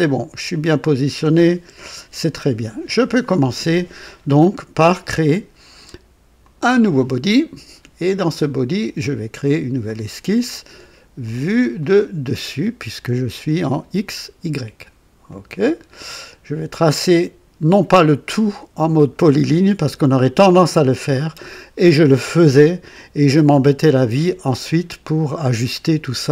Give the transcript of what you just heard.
C'est bon, je suis bien positionné, c'est très bien. Je peux commencer donc par créer un nouveau body. Et dans ce body, je vais créer une nouvelle esquisse vue de dessus, puisque je suis en X, Y. OK. Je vais tracer non pas le tout en mode polyligne, parce qu'on aurait tendance à le faire, et je le faisais, et je m'embêtais la vie ensuite pour ajuster tout ça.